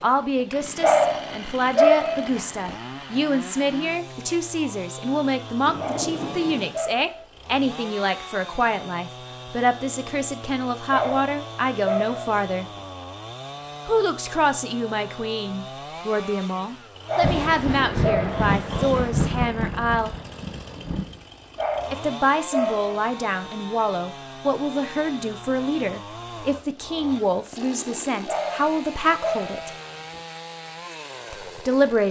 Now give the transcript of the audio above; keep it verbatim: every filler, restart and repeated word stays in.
I'll be Augustus, and Pelagia Augusta. You and Smid here, the two Caesars, and we'll make the monk the chief of the eunuchs, eh? Anything you like for a quiet life, but up this accursed kennel of hot water I go no farther." "Who looks cross at you, my queen?" roared the Amal. "Let me have him out here, and by Thor's hammer I'll—" If the bison bull lie down and wallow, what will the herd do for a leader? If the king wolf lose the scent, how will the pack hold it? Deliberating